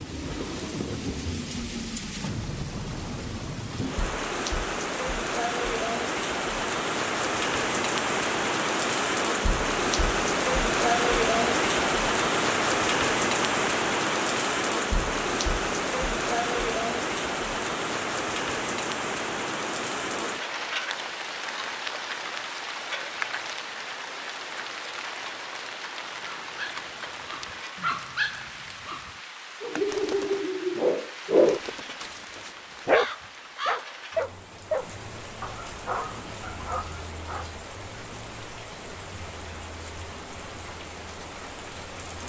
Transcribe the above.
(no speech)